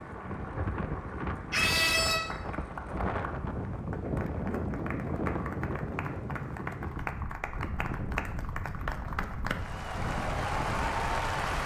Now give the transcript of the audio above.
(no speech)